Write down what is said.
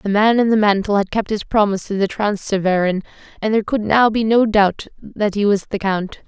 The man in the mantle had kept his promise to the Transteverin, and there could now be no doubt that he was the Count.